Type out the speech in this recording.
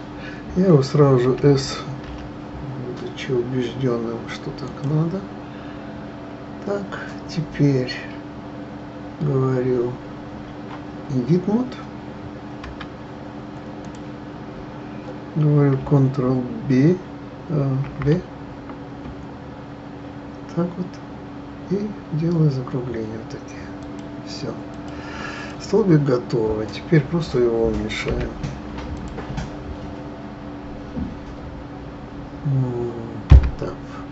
Я его сразу же S, будучи убежденным, что так надо. Так, теперь говорю Edit Mode. Говорю Ctrl-B. Так вот. И делаю закругления вот такие. Все. Столбик готово. Теперь просто его уменьшаем. Так.